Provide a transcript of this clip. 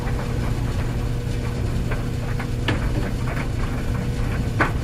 (no speech)